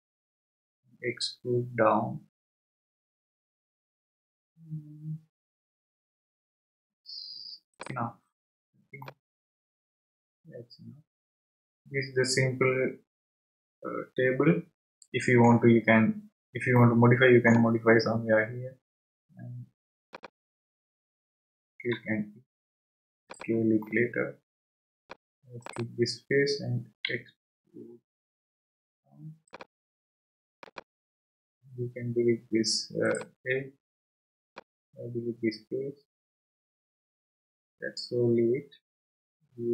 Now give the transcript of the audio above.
extrude down. Enough. I think that's enough. This is the simple table. If you want to, you can. If you want to modify, you can modify somewhere here and click and scale it later. Click this face and extrude down. You can delete this edge, delete this face. That's all it.